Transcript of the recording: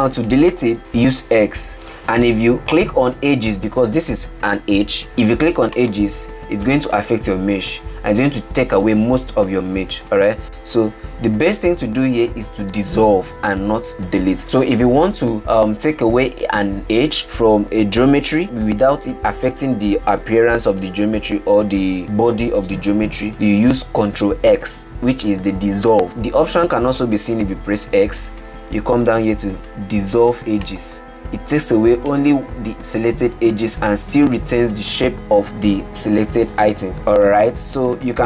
Now to delete it, use X, and if you click on edges, because this is an edge, if you click on edges, it's going to affect your mesh and it's going to take away most of your mesh. All right, so the best thing to do here is to dissolve and not delete. So if you want to take away an edge from a geometry without it affecting the appearance of the geometry or the body of the geometry, you use Ctrl X, which is the dissolve. The option can also be seen if you press X. You come down here to dissolve edges. It takes away only the selected edges and still retains the shape of the selected item. All right, so you can